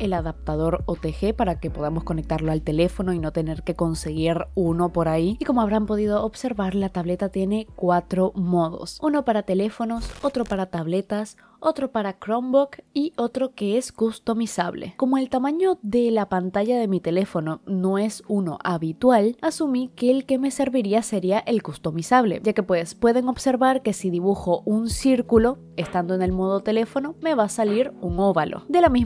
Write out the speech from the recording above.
el adaptador OTG para que podamos conectarlo al teléfono y no tener que conseguir uno por ahí. Y como habrán podido observar, la tableta tiene 4 modos: uno para teléfonos, otro para tabletas, otro para Chromebook y otro que es customizable. Como el tamaño de la pantalla de mi teléfono no es uno habitual, asumí que el que me serviría sería el customizable, ya que pues pueden observar que si dibujo un círculo estando en el modo teléfono me va a salir un óvalo. De la misma